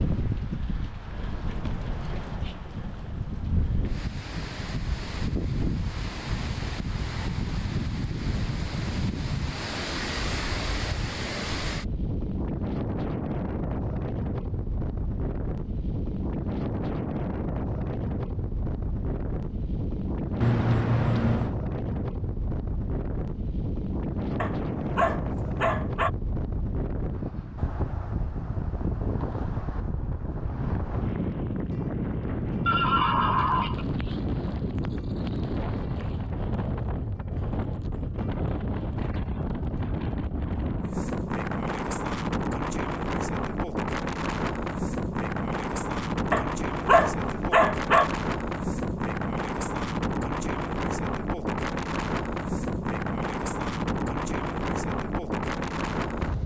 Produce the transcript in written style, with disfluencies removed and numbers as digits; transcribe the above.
(no speech)